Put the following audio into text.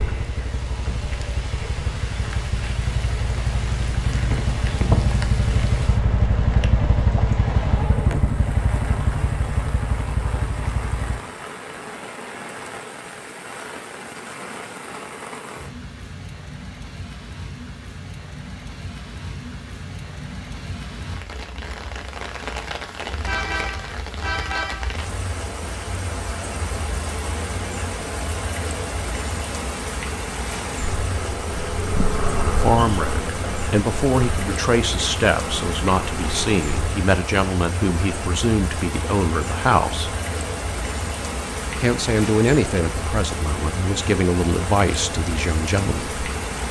Farm wreck, and before he could retrace his steps so as not to be seen, he met a gentleman whom he presumed to be the owner of the house. Can't say I'm doing anything at the present moment. I was giving a little advice to these young gentlemen.